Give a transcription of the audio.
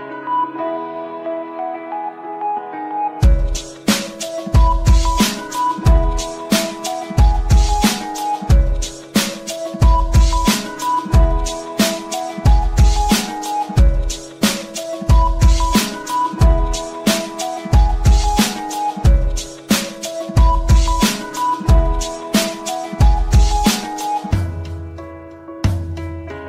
(no speech)